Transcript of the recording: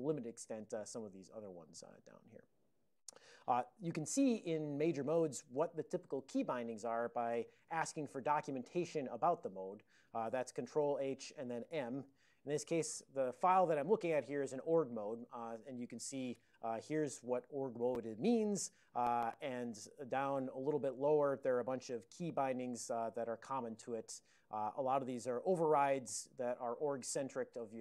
limited extent some of these other ones down here. You can see in major modes what the typical key bindings are by asking for documentation about the mode. That's Control-H and then M. In this case, the file that I'm looking at here is an org mode, and you can see here's what org mode means, and down a little bit lower there are a bunch of key bindings that are common to it. A lot of these are overrides that are org-centric of